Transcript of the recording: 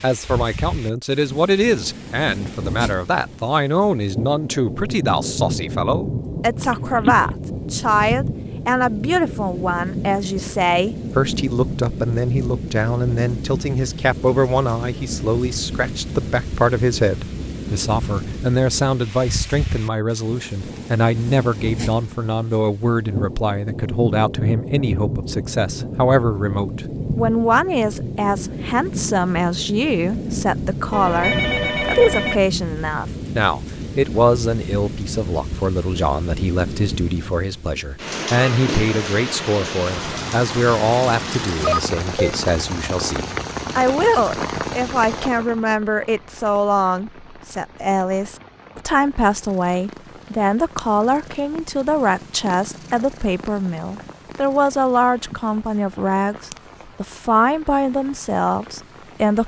As for my countenance, it is what it is, and for the matter of that, thine own is none too pretty, thou saucy fellow. It's a cravat, child, and a beautiful one, as you say. First he looked up, and then he looked down, and then, tilting his cap over one eye, he slowly scratched the back part of his head. This offer and their sound advice strengthened my resolution, and I never gave Don Fernando a word in reply that could hold out to him any hope of success, however remote. When one is as handsome as you, said the caller, that is occasion enough. Now, it was an ill piece of luck for Little John that he left his duty for his pleasure, and he paid a great score for it, as we are all apt to do in the same case, as you shall see. I will, if I can remember it so long, said Alice. Time passed away. Then the caller came into the rag chest at the paper mill. There was a large company of rags, the fine by themselves, and the